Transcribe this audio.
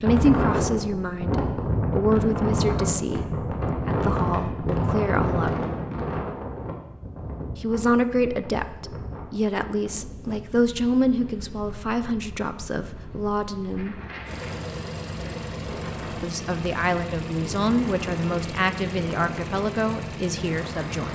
If anything crosses your mind, a word with Mr. Deci at the hall will clear all up. He was not a great adept, yet at least, like those gentlemen who can swallow 500 drops of laudanum of the island of Luzon, which are the most active in the archipelago, is here subjoined.